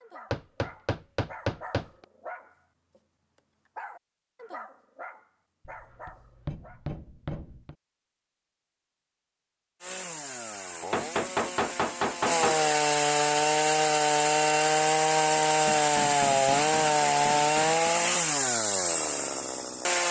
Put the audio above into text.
(no speech)